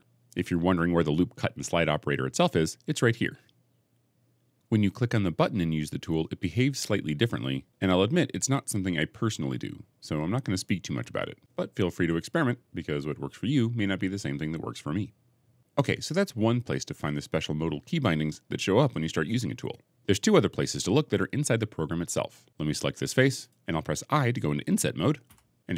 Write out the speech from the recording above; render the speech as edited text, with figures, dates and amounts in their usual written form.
If you're wondering where the loop cut and slide operator itself is, it's right here. When you click on the button and use the tool, it behaves slightly differently, and I'll admit it's not something I personally do, so I'm not going to speak too much about it, but feel free to experiment because what works for you may not be the same thing that works for me. Okay, so that's one place to find the special modal key bindings that show up when you start using a tool. There's two other places to look that are inside the program itself. Let me select this face, and I'll press I to go into inset mode. And